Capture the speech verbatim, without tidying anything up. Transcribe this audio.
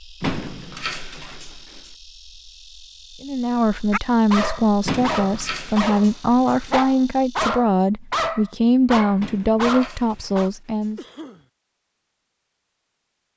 In an hour from the time the squall struck us, from having all our flying kites abroad, we came down to double reefed topsails, and